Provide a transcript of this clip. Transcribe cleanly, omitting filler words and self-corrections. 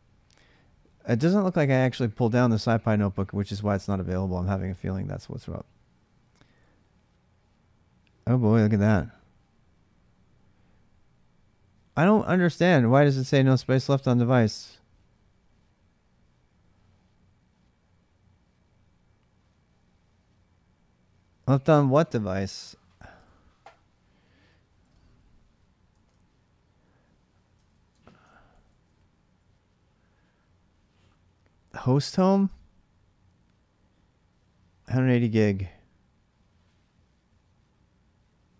It doesn't look like I actually pulled down the SciPy notebook, which is why it's not available. I'm having a feeling that's what's up. Oh boy, look at that. I don't understand. Why does it say no space left on device? Left on what device? Host home? 180 gig.